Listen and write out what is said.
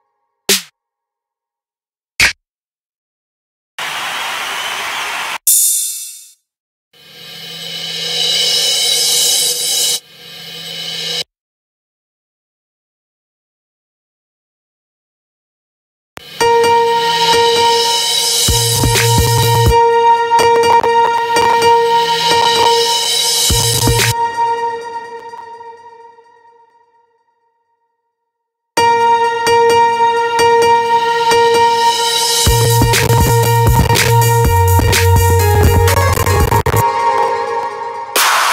(no speech)